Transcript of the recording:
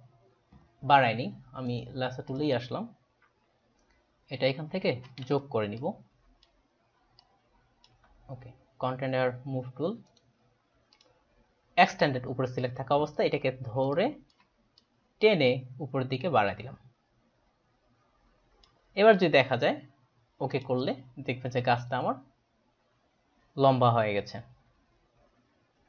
বাড়াইনি, আমি লেসা টুলেই আসলাম, এটা এখান থেকে যোগ করে নিব। ওকে, কন্টেনার মুভ টুল এক্সটেন্ডেড উপরে সিলেক্ট থাকা অবস্থায় এটাকে ধরে টেনে উপরের দিকে বাড়াই দিলাম। এবার যদি দেখা যায় ওকে করলে দেখবে যে গাছটা আমার লম্বা হয়ে গেছে।